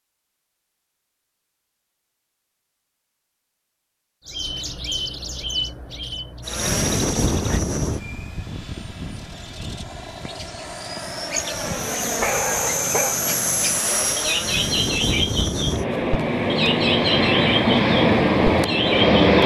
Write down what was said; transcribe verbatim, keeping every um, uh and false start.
(no speech)